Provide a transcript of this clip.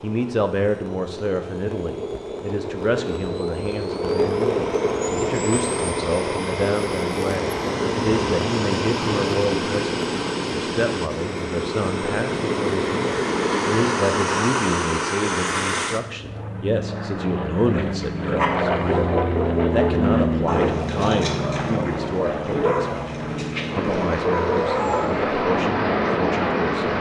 He meets Alberto Morcerf in Italy. It is to rescue him from the hands of the Banditi. He introduces himself to Madame Danglars. It is that he may give her a royal present. Her stepmother, with her son, asks for his hand. It is that his beauty may save them from destruction. Yes, since you know that, said Paris. That cannot apply to the kind who restore our codex. Compromise matters, portion, fortune,